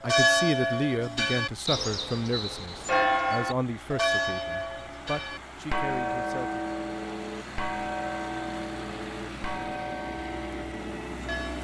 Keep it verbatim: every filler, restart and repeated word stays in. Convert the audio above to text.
I could see that Leah began to suffer from nervousness, as on the first occasion, but she carried herself